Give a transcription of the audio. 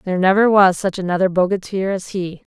There never was such another bogatir as he.